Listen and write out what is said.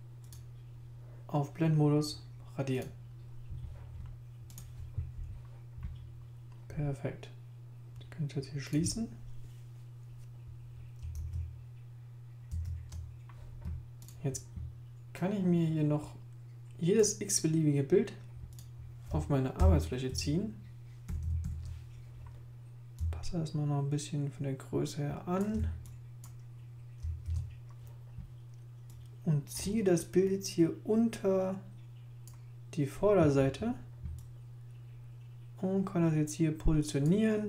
Auf Blendmodus radieren. Perfekt. Das kann ich jetzt hier schließen. Jetzt kann ich mir hier noch jedes x-beliebige Bild auf meine Arbeitsfläche ziehen. Passe das mal noch ein bisschen von der Größe her an. Und ziehe das Bild jetzt hier unter die Vorderseite und kann das jetzt hier positionieren.